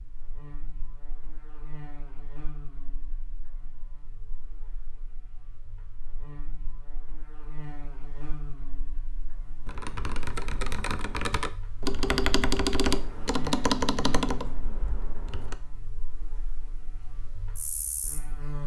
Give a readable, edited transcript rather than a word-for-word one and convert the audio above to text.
(no speech)